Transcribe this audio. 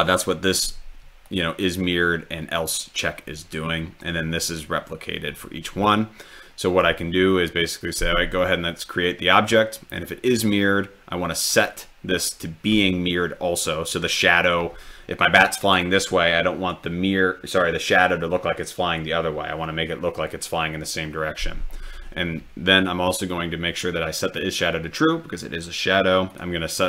That's what this, you know, is mirrored and else check is doing. And then this is replicated for each one. So what I can do is basically say, all right, go ahead and let's create the object. And if it is mirrored, I want to set this to being mirrored also. So the shadow, if my bat's flying this way, I don't want the shadow to look like it's flying the other way. I want to make it look like it's flying in the same direction. And then I'm also going to make sure that I set the is shadow to true because it is a shadow. I'm going to set